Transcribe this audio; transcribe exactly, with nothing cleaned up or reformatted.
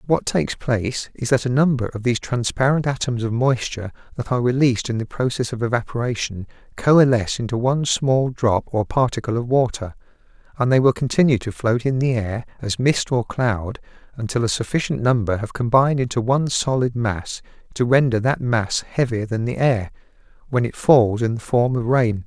What takes place is that a number of these transparent atoms of moisture that are released in the process of evaporation coalesce into one small drop or particle of water, and they will continue to float in the air as mist or cloud until a sufficient number have combined into one solid mass to render that mass heavier than the air, when it falls in the form of rain.